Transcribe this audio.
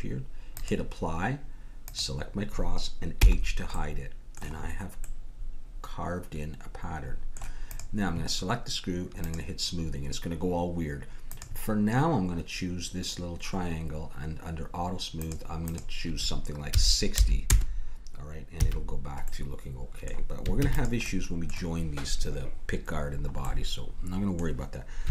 appeared. Hit apply, select my cross, and H to hide it. And I have carved in a pattern. Now I'm going to select the screw and I'm going to hit smoothing, and it's going to go all weird. For now I'm going to choose this little triangle, and under auto smooth I'm going to choose something like 60. Alright, and it'll go back to looking okay. But we're going to have issues when we join these to the pick guard in the body, so I'm not going to worry about that.